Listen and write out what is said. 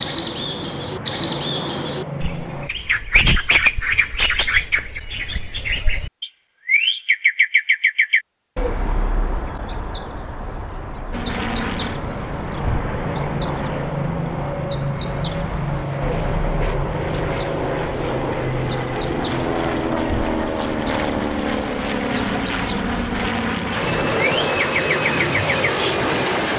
(no speech)